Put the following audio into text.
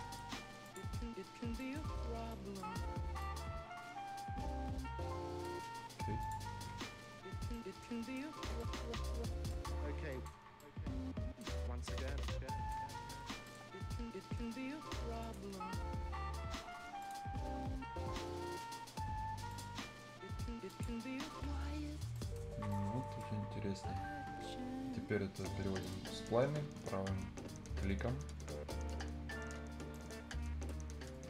It can be a problem. Okay. It can be a problem. Okay. Once again. It can be a problem. It can be a quiet. Вот уже интересно. Теперь это переводим сплайны правым кликом.